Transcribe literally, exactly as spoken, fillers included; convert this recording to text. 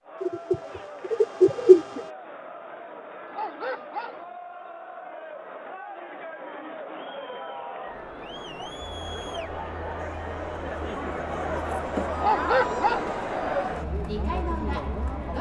(no speech)